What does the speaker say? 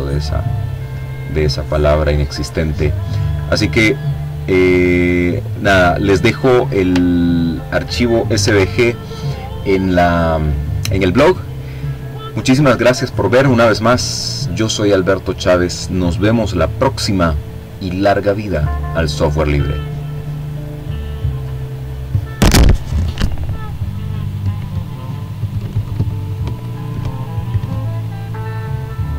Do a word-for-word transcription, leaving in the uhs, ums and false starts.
de esa, de esa palabra inexistente. Así que eh, nada, les dejo el archivo S V G en, la, en el blog. Muchísimas gracias por ver una vez más. Yo soy Alberto Chávez. Nos vemos la próxima y larga vida al software libre.